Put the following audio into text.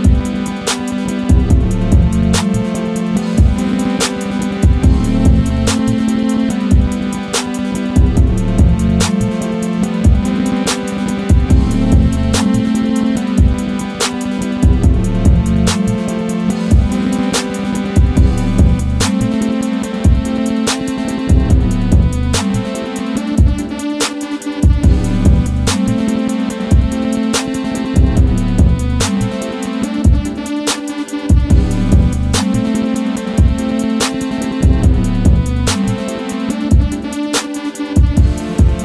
(no speech)